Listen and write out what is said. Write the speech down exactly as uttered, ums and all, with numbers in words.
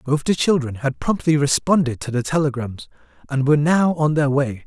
Both the children had promptly responded to the telegrams and were now on their way.